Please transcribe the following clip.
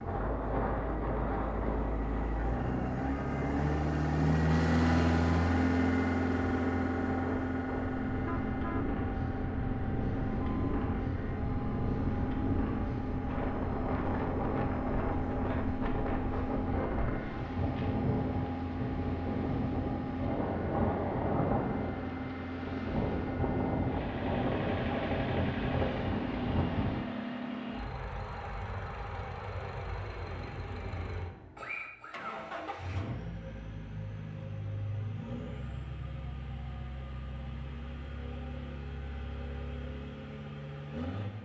(no speech)